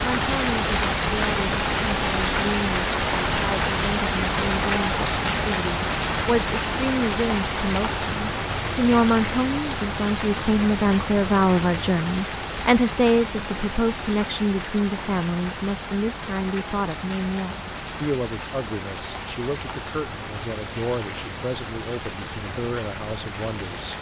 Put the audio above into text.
was extremely willing to promote him. Signor Montoni was going to acquaint Madame Clairval of our journey, and to say that the proposed connection between the families must from this time be thought of no more. Feel of its ugliness, she looked at the curtain as at a door that should presently open between her and a house of wonders.